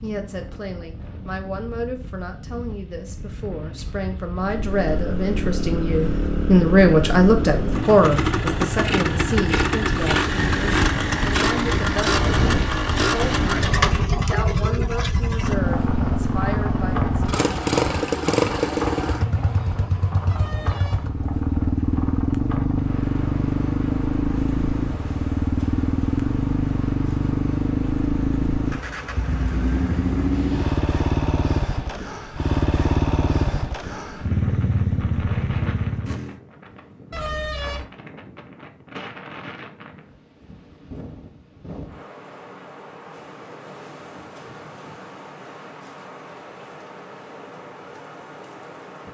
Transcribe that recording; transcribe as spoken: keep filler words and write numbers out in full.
He had said plainly, "My one motive for not telling you this before sprang from my dread of interesting you in the room which I looked at with horror as the second of the scenes hinted at in the one with the bust of me, cold-hearted, without one lurking reserve, inspired by its